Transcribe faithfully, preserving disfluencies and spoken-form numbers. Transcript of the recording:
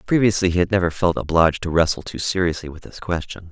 Previously, he had never felt obliged to wrestle too seriously with this question.